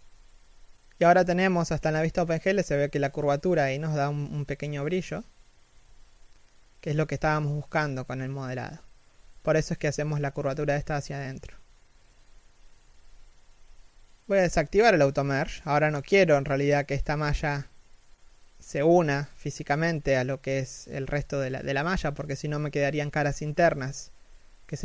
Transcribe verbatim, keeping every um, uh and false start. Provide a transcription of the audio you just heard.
Y ahora tenemos hasta en la vista OpenGL se ve que la curvatura ahí nos da un, un pequeño brillo, que es lo que estábamos buscando con el modelado. Por eso es que hacemos la curvatura esta hacia adentro. Voy a desactivar el AutoMerge. Ahora no quiero en realidad que esta malla se una físicamente a lo que es el resto de la, de la malla, porque si no me quedarían caras internas